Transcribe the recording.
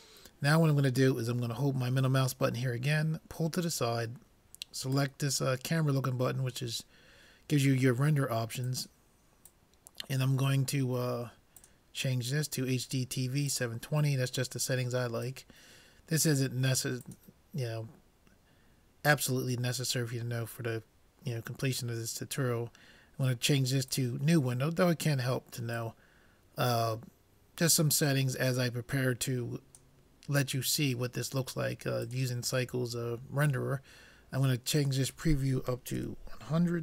Now what I'm going to do is I'm going to hold my middle mouse button here again, pull to the side, select this camera looking button, which gives you your render options, and I'm going to change this to HD TV 720. That's just the settings I like. This isn't absolutely necessary for you to know for the completion of this tutorial. I'm going to change this to new window, though it can help to know. Just some settings as I prepare to let you see what this looks like using Cycles renderer. I'm going to change this preview up to 100.